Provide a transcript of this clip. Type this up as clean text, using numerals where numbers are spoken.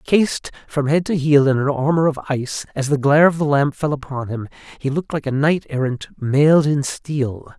Cased from head to heel in an armor of ice, as the glare of the lamp fell upon him, he looked like a knight-errant mailed in steel.